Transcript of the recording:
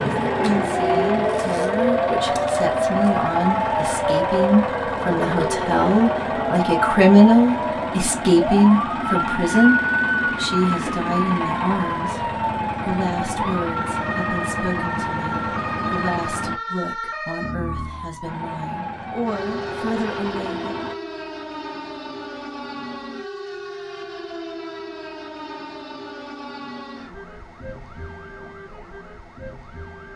insane terror which sets me on escaping from the hotel like a criminal escaping from prison. She has died in my arms. Her last words have been spoken to me. Her last look on earth has been mine, or further away.